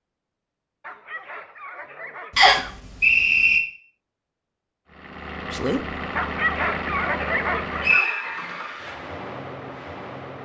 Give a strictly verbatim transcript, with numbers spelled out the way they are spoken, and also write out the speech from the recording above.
Sleep?